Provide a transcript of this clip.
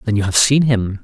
then you have seen him.